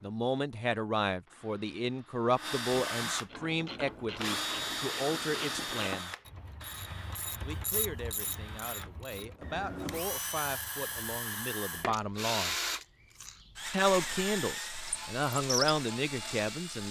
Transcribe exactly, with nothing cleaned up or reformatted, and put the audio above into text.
The moment had arrived for the incorruptible and supreme equity to alter its plan. We cleared everything out of the way, about four or five foot along the middle of the bottom lawn. Tallow candles, and I hung around the nigger cabins and